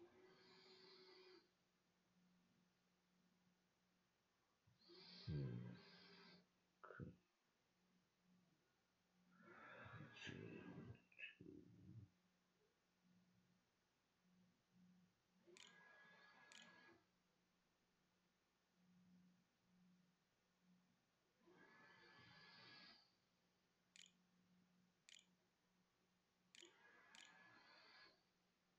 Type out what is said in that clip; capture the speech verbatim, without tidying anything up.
음, 그, 저, 저,